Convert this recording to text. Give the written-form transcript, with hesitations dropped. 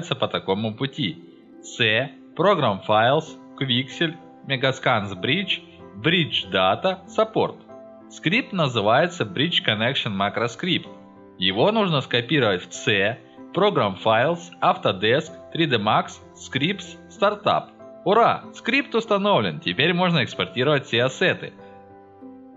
по такому пути: C, Program Files, Quixel, Megascans Bridge, Bridge Data, Support. Скрипт называется Bridge Connection Macroscript. Его нужно скопировать в C, Program Files, Autodesk, 3D Max, Scripts, Startup. Ура! Скрипт установлен, теперь можно экспортировать все ассеты.